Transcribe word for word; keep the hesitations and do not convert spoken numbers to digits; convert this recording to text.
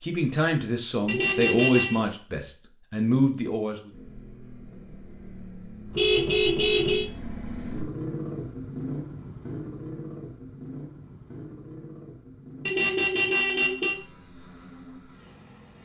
Keeping time to this song, they always marched best and moved the oars.